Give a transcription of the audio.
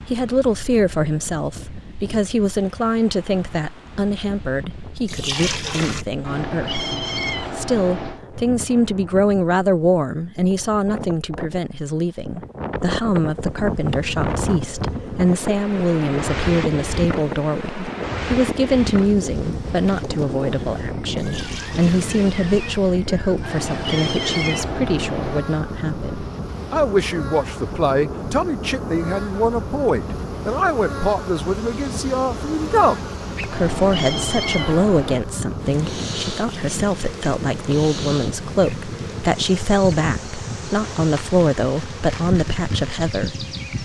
He had little fear for himself, because he was inclined to think that, unhampered, he could whip anything on Earth. Still, things seemed to be growing rather warm, and he saw nothing to prevent his leaving. The hum of the carpenter shop ceased, and Sam Williams appeared in the stable doorway. He was given to musing, but not to avoidable action, and he seemed habitually to hope for something which he was pretty sure would not happen. I wish you'd watched the play. Tommy Chipley hadn't won a point, and I went partners with him against the Arthurian Dove. Her forehead such a blow against something, she thought herself it felt like the old woman's cloak, that she fell back, not on the floor though, but on the patch of heather.